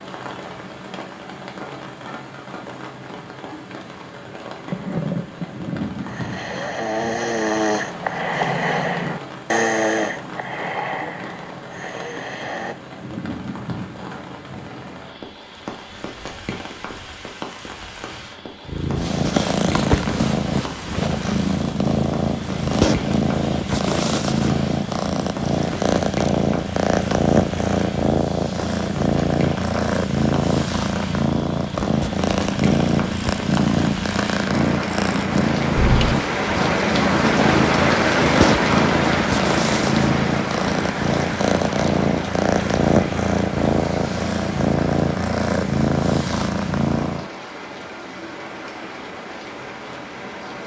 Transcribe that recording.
(no speech)